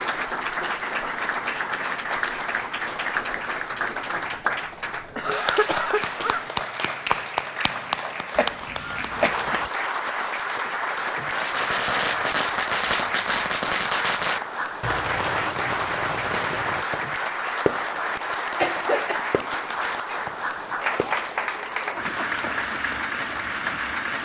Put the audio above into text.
(no speech)